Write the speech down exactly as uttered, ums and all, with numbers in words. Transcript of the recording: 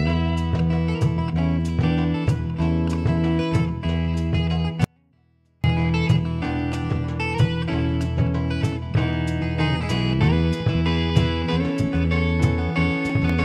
(no speech)